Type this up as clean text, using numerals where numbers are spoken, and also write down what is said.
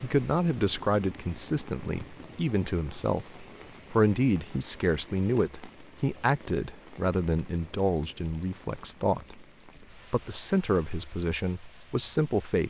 He could not have described it consistently, even to himself, for indeed he scarcely knew it. He acted rather than indulged in reflex thought. But the center of his position was simple faith.